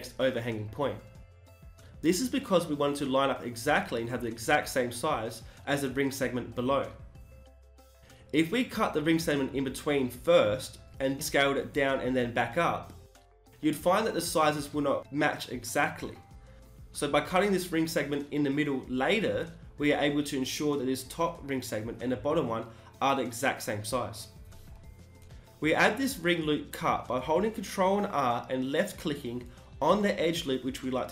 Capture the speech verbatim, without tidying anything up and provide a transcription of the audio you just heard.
next overhanging point. This is because we wanted to line up exactly and have the exact same size as the ring segment below. If we cut the ring segment in between first and scaled it down and then back up, you'd find that the sizes will not match exactly. So by cutting this ring segment in the middle later, we are able to ensure that this top ring segment and the bottom one are the exact same size. We add this ring loop cut by holding Control and R and left clicking on the edge loop which we like